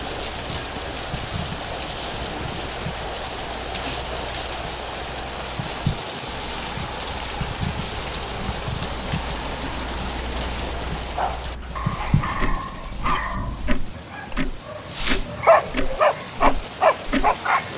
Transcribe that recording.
(no speech)